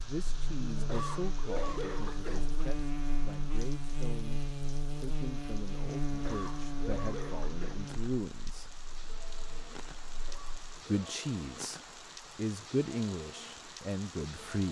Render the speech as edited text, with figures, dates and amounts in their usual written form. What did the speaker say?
This cheese is so called because it is fetched by gravestones taken from an old church that had fallen into ruins. Good cheese is good English and good free.